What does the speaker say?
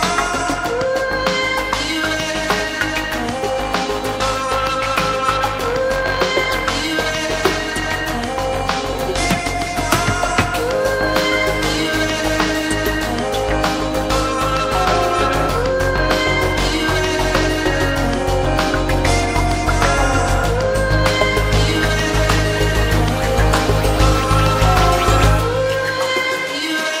(no speech)